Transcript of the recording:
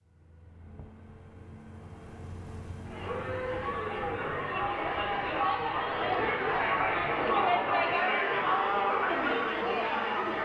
(no speech)